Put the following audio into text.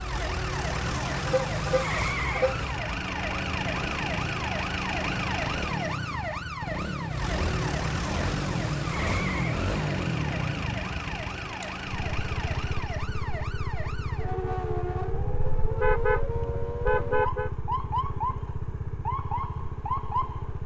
(no speech)